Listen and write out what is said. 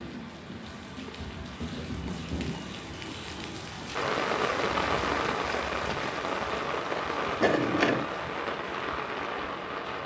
(no speech)